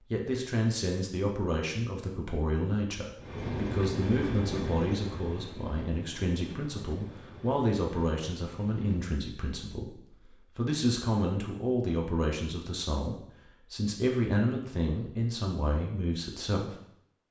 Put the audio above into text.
Yet this transcends the operation of the corporeal nature, because the movements of bodies are caused by an extrinsic principle, while these operations are from an intrinsic principle. For this is common to all the operations of the soul, since every animate thing in some way moves itself.